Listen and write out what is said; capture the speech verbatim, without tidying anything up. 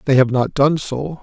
they have not done so.